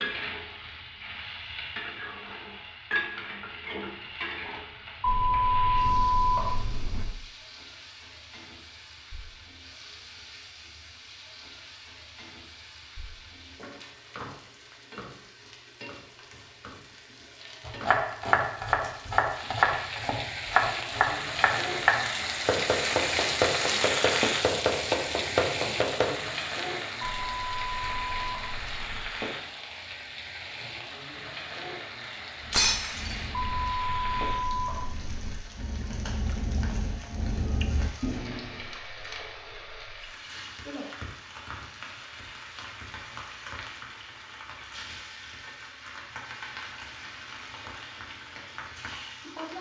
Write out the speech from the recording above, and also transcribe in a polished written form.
(no speech)